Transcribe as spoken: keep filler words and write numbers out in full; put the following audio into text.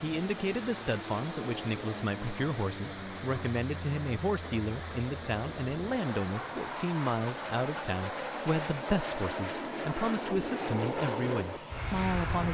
He indicated the stud farms at which Nicholas might procure horses, recommended to him a horse dealer in the town and a landowner fourteen miles out of town who had the best horses, and promised to assist him in every way. Smile upon his